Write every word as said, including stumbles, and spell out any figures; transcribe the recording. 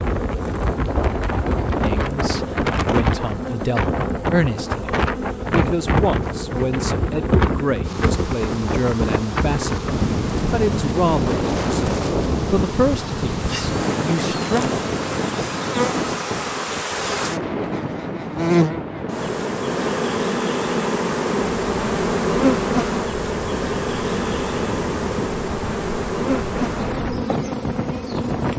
Things went on for Delbert earnestly, because once when Sir Edward Grey was playing German ambassador, but it was rather amusing. For the first piece you strap